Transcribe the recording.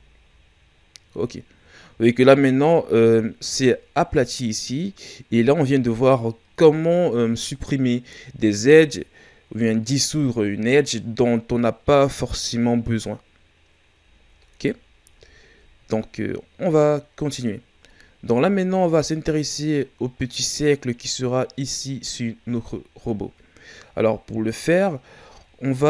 Ok. Vous voyez que là maintenant, c'est aplati ici. Et là, on vient de voir comment supprimer des edges ou bien dissoudre une edge dont on n'a pas forcément besoin. Ok. Donc, on va continuer. Donc là maintenant, on va s'intéresser au petit cercle qui sera ici sur notre robot. Alors pour le faire, on va